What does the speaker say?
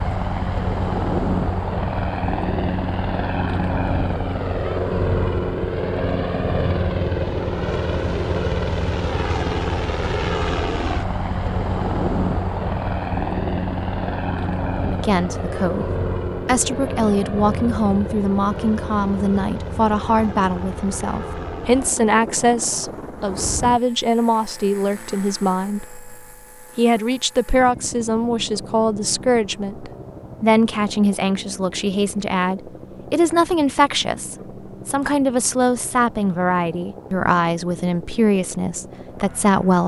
Again to the cove. Esterbrook Elliott, walking home through the mocking calm of the night, fought a hard battle with himself. Hints and access of savage animosity lurked in his mind. He had reached the paroxysm which is called discouragement. Then, catching his anxious look, she hastened to add, "It is nothing infectious. Some kind of a slow sapping variety." Her eyes with an imperiousness that sat well